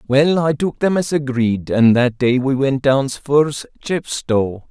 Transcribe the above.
Well, I took them as agreed, and that day we went down for Chipstow.